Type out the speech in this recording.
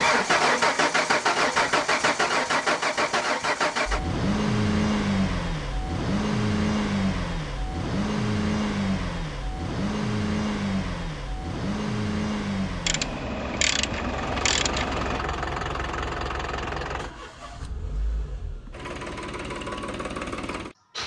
(no speech)